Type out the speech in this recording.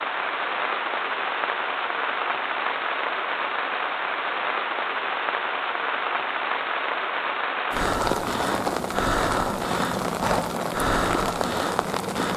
(no speech)